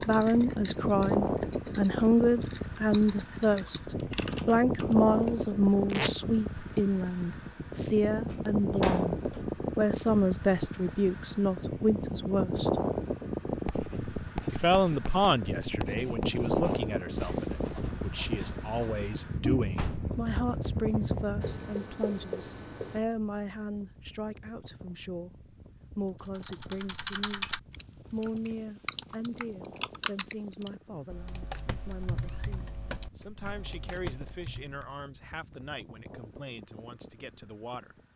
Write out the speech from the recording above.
barren as crime, and hungered and thirst. Blank miles of moors sweep inland, sere and blind, where summer's best rebukes not winter's worst. She fell in the pond yesterday when she was looking at herself in it, which she is always doing. My heart springs first and plunges, ere my hand strike out from shore. More close it brings to me, more near and dear than seems my fatherland, my mother's sea. Sometimes she carries the fish in her arms half the night when it complains and wants to get to the water.